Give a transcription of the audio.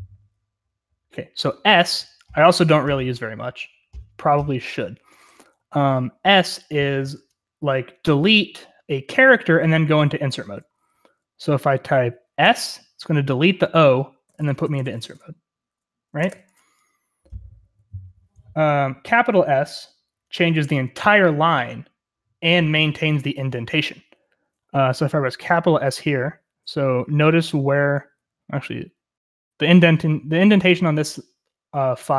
Okay, so S, I also don't really use very much. Probably should. S is like delete a character and then go into insert mode. So if I type S, it's going to delete the O and then put me into insert mode, right? Capital S changes the entire line and maintains the indentation. So if I was capital S here, so notice where actually the indentation on this file